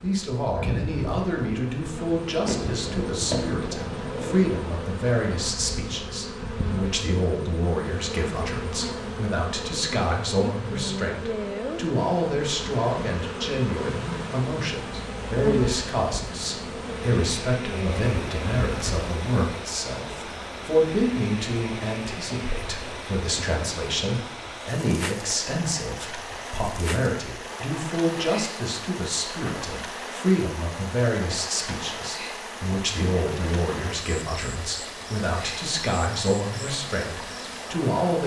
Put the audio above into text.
Least of all can any other reader do full justice to the spirit and freedom of the various speeches in which the old warriors give utterance, without disguise or restraint, to all their strong and genuine emotions, various causes, irrespective of any demerits of the work itself. Forbid me to anticipate, for this translation, any extensive popularity, do full justice to the spirit and freedom of the various speeches in which the old warriors give utterance, without disguise or restraint, to all